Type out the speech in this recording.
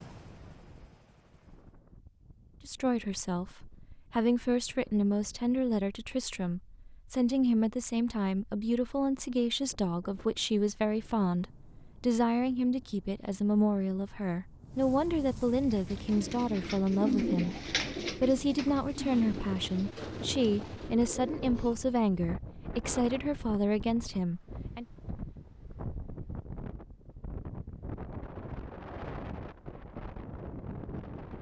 destroyed herself, having first written a most tender letter to Tristram, sending him at the same time a beautiful and sagacious dog of which she was very fond, desiring him to keep it as a memorial of her. No wonder that Belinda, the king's daughter, fell in love with him, but as he did not return her passion, she, in a sudden impulse of anger, excited her father against him, and